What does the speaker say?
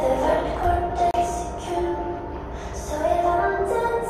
(no speech)